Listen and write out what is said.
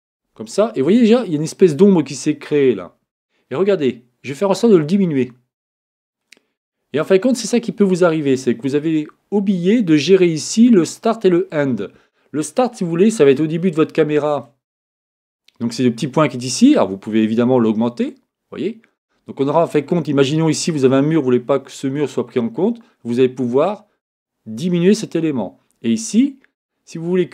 Comme ça. Et vous voyez déjà, il y a une espèce d'ombre qui s'est créée là. Et regardez, je vais faire en sorte de le diminuer. Et en fin de compte, c'est ça qui peut vous arriver. C'est que vous avez oublié de gérer ici le start et le end. Le start, si vous voulez, ça va être au début de votre caméra. Donc c'est le petit point qui est ici. Alors vous pouvez évidemment l'augmenter. Vous voyez. Donc on aura en fin de compte, imaginons ici, vous avez un mur, vous ne voulez pas que ce mur soit pris en compte. Vous allez pouvoir diminuer cet élément. Et ici, si vous voulez